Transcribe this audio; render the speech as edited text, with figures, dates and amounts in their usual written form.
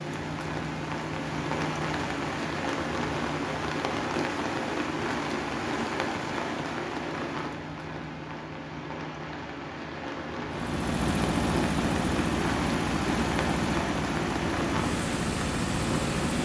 (no speech)